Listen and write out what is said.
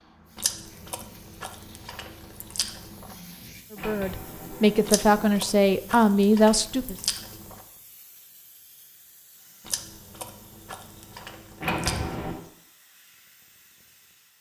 Bird maketh the falconer say, Ah me, thou stoopest.